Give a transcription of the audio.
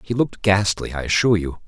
He looked ghastly, I assure you.